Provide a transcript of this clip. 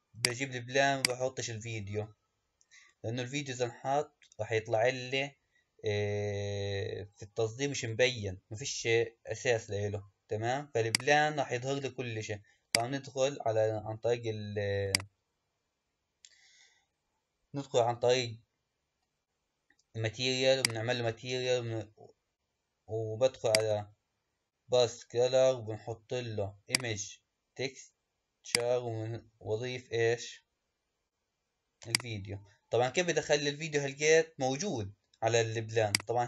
بجيب البلان وبحطش الفيديو، لانه الفيديو اذا انحط راح يطلع لي في التصدير مش مبين، مفيش اساس له. تمام، فالبلان راح يظهر لي كل شيء. طبعا ندخل عن طريق الماتيريال، وبنعمل له ماتيريال، وبدخل على باس كلر وبنحط له ايمج تكستشر، واضيف ايش؟ الفيديو. طبعا كيف بدي اخلي الفيديو هالجيت موجود على البلان؟ طبعا